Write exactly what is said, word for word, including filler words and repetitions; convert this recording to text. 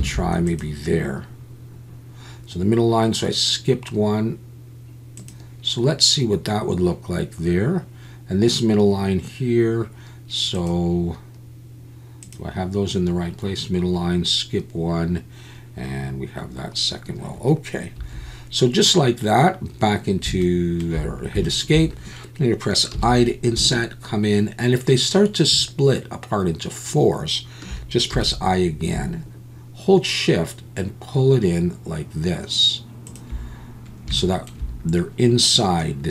try maybe there. So the middle line, so I skipped one. So let's see what that would look like there. And this middle line here, so do I have those in the right place? Middle line, skip one, and we have that second row. Okay, so just like that, back into, or hit escape. I'm going to press I to inset, come in, and if they start to split apart into fours, just press I again. Hold shift and pull it in like this, so that they're inside